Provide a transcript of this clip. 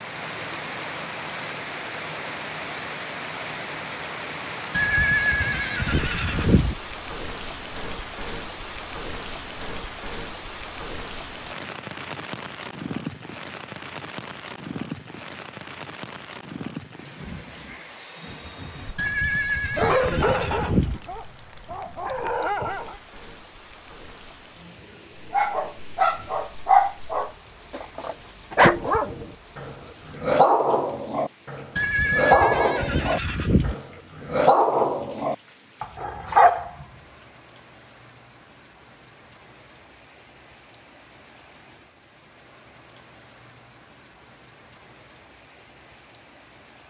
(no speech)